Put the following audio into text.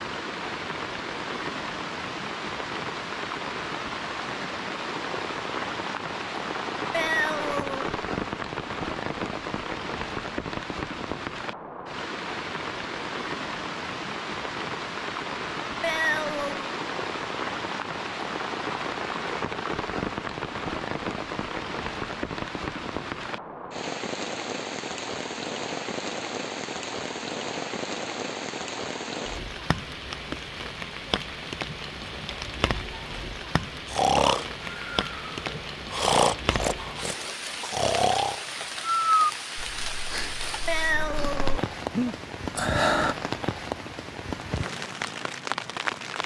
(no speech)